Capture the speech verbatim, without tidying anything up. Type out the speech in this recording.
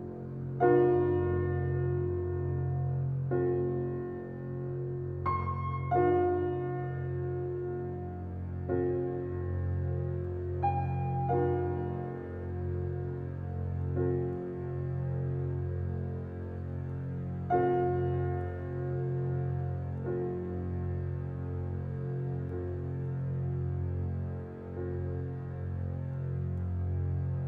(no speech)